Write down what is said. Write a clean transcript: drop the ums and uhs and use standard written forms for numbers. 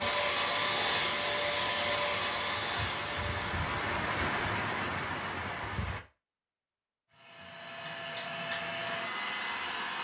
(no speech)